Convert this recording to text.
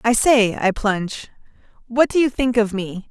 I say, I plunge. What do you think of me?